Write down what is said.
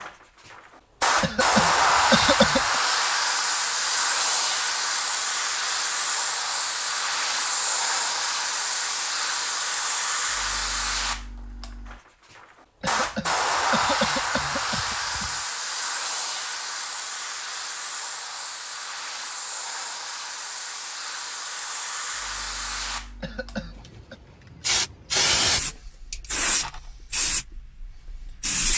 (no speech)